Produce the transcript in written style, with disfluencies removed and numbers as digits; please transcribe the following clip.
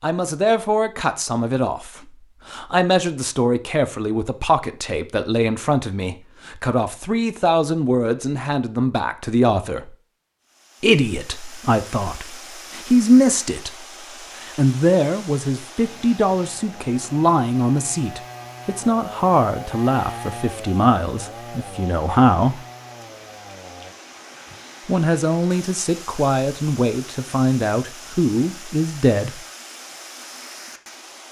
I must therefore cut some of it off. I measured the story carefully with a pocket tape that lay in front of me, cut off 3,000 words and handed them back to the author. Idiot, I thought. He's missed it. And there was his $50 suitcase lying on the seat. It's not hard to laugh for 50 miles, if you know how. One has only to sit quiet and wait to find out who is dead.